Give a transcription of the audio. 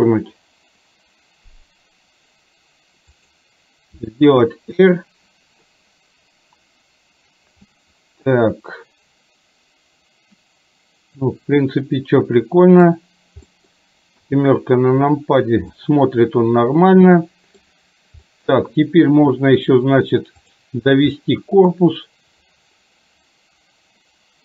сделать R. Так. Ну, в принципе, что прикольно. Семерка на нампаде. Смотрит он нормально. Так, теперь можно еще, значит, довести корпус.